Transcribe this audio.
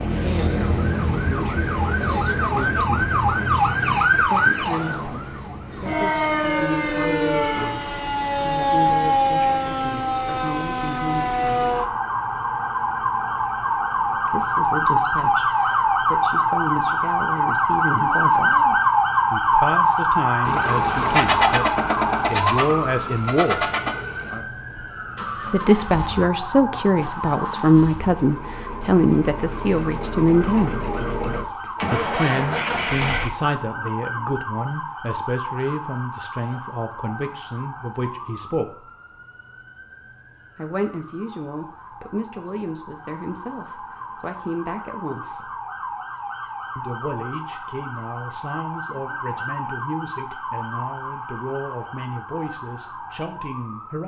This was the dispatch that you saw Mr. Galloway receive in his office. We pass the time as we can, but a war as in war. The dispatch you are so curious about was from my cousin, telling me that the seal reached him in time. His plan seems decidedly a good one, especially from the strength of conviction with which he spoke. I went as usual, but Mr. Williams was there himself, so I came back at once. The village came now sounds of regimental music, and now the roar of many voices shouting hurrah!